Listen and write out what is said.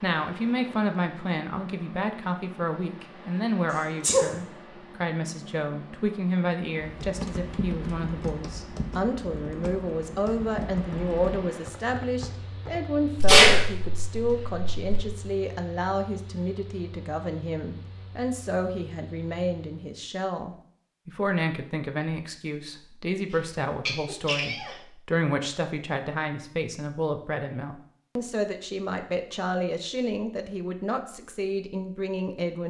Now, if you make fun of my plan, I'll give you bad coffee for a week. And then where are you, sir? Cried Mrs. Joe, tweaking him by the ear, just as if he was one of the boys. Until the removal was over and the new order was established, Edwin felt that he could still conscientiously allow his timidity to govern him, and so he had remained in his shell. Before Nan could think of any excuse, Daisy burst out with the whole story, during which Stuffy tried to hide his face in a bowl of bread and milk, so that she might bet Charlie a shilling that he would not succeed in bringing Edwin